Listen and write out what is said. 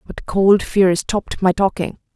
but cold fear stopped my talking.